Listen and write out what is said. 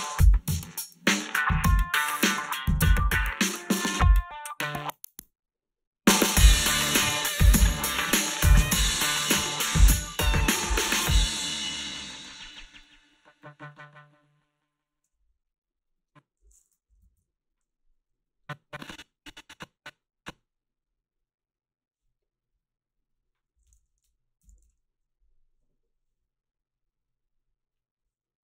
(no speech)